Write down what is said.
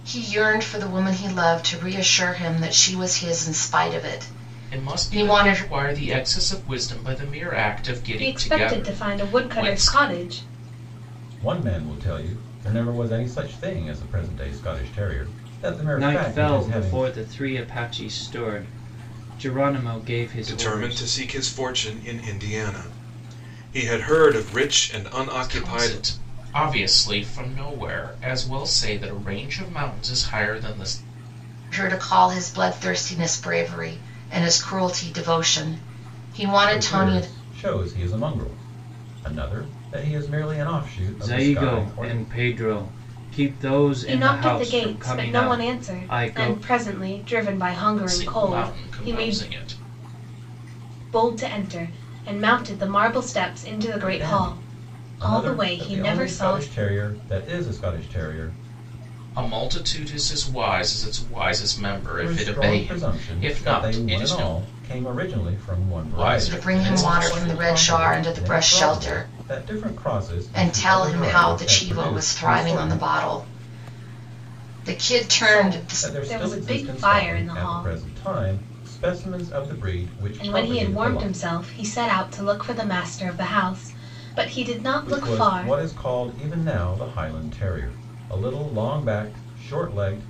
He yearned for the woman he loved to reassure him that she was his in spite of it. It must be that he acquired the excess of wisdom by the mere act of getting together. He expected to find a woodcutter's cottage. One man will tell you there never was any such thing as the present-day Scottish Terrier. That the mere Night fell before the 3 Apaches stirred. Geronimo gave his determined to seek his fortune in Indiana. He had heard of rich and unoccupied... Obviously from nowhere, as well say that a range of mountains is higher than the... to call his bloodthirstiness bravery and his cruelty devotion. He wanted Tony... shows he is a mongrel. Another, that he is merely an offshoot of Zaigo and Pedro. Keep those in the house from coming out. He knocked at the gates, but no one answered, and presently, driven by hunger and cold, he made bold to enter, and mounted the marble steps into the great hall. All the way he never saw... Scottish Terrier that is a Scottish Terrier. A multitude is as wise as its wisest member if it obey him. If not, it is no. Came originally from one variety. To bring him water from the Red Shar into the brush shelter, and tell him how the Chivo was thriving on the bottle. The kid turned... There was a big fire in the hall, specimens of the breed which and when he had warmed himself, he set out to look for the master of the house. But he did not look far. What is called even now the Highland Terrier. A little long-backed, short-legged,